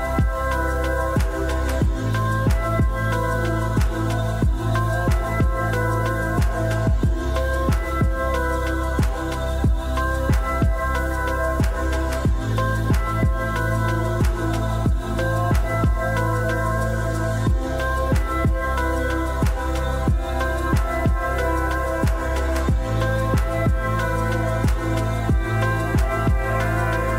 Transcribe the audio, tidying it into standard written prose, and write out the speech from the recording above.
(no speech)